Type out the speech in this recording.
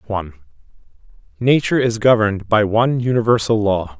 1. Nature is governed by one universal law.